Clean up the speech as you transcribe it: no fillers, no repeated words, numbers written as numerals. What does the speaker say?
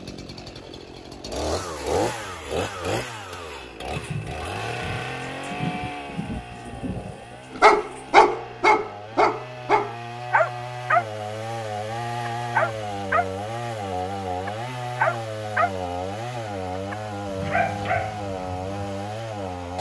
(no speech)